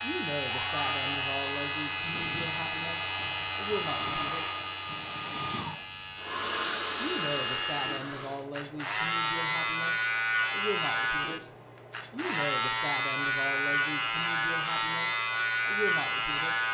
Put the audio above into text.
You know the side end of all lizards medium hotness. It will not need it. You know the side end of all lizards medium hotness. It will not repeat it. You know the side end of all lizards medium hotness. It will not repeat it.